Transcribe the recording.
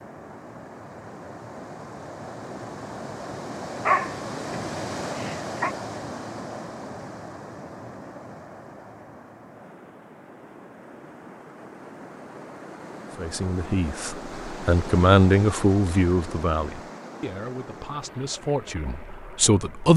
Facing the heath and commanding a full view of the valley, the air with the past misfortune, so that